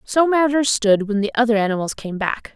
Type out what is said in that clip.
So Matters stood when the other animals came back.